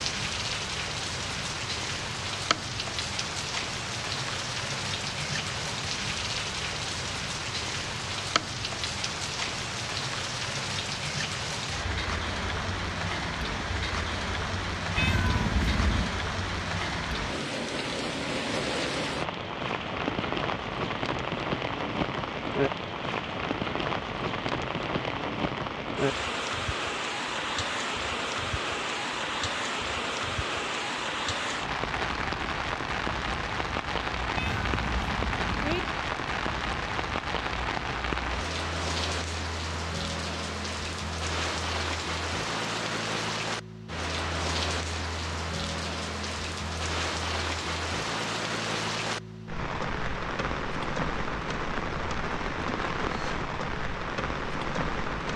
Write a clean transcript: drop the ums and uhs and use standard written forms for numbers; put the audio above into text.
(no speech)